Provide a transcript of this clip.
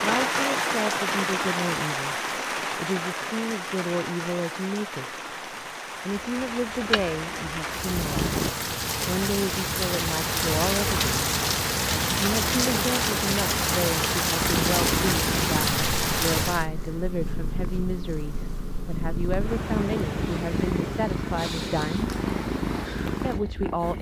Life in itself is neither good nor evil. It is as clean as good or evil as you make it. And if you have lived a day, you have 2 more. One day is equal in life to all other days. You have seen examples enough of those who have been well pleased to die, thereby delivered from heavy miseries. But have you ever found any who have been dissatisfied with dying? At which we all